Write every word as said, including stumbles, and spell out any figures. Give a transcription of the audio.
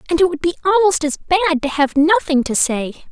and it would be almost as bad to have nothing to say.